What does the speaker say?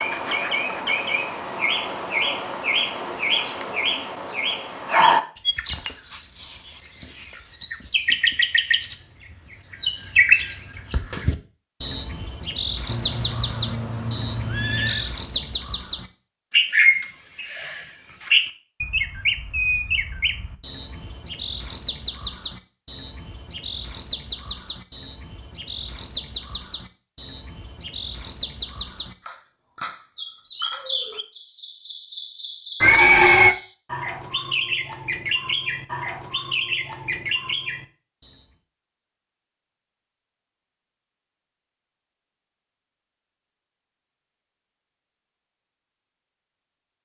(no speech)